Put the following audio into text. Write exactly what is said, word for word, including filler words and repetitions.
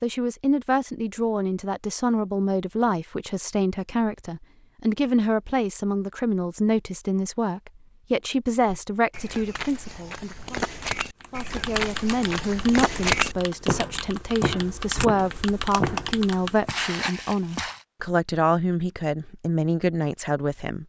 though she was inadvertently drawn into that dishonourable mode of life which has stained her character, and given her a place among the criminals noticed in this work, yet she possessed a rectitude of principle and of conduct far superior to many who have not been exposed to such temptations to swerve from the path of female virtue and honour. Collected all whom he could, and many good knights held with him,